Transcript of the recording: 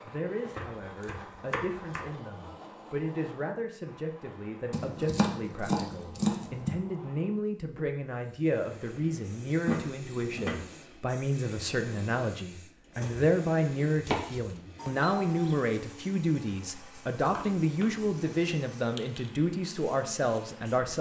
There is, however, a difference in them, but it is rather subjectively than objectively practical, intended namely to bring an idea of the reason nearer to intuition by means of a certain analogy, and thereby nearer to feeling. I will now enumerate a few duties, adopting the usual division of them into duties to ourselves and our